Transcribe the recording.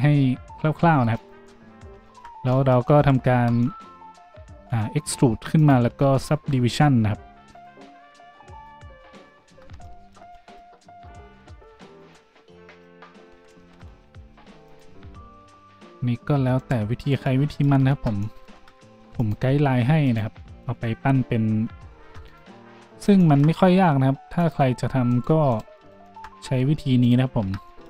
ให้คร่าวๆนะครับแล้วเราก็ทำการextrude ขึ้นมาแล้วก็ subdivision นะครับนี่ก็แล้วแต่วิธีใครวิธีมันนะครับผมไกด์ไลน์ให้นะครับเอาไปปั้นเป็นซึ่งมันไม่ค่อยยากนะครับถ้าใครจะทำก็ใช้วิธีนี้นะครับผม